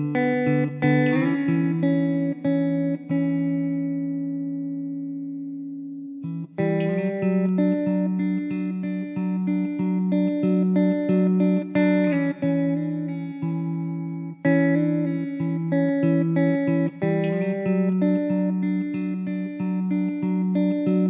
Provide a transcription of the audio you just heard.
(no speech)